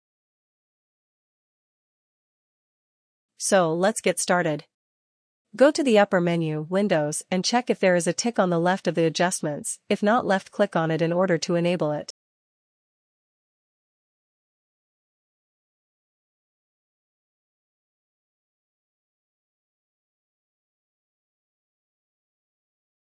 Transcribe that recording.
So let's get started. Go to the upper menu, Windows, and check if there is a tick on the left of the adjustments. If not, left-click on it in order to enable it.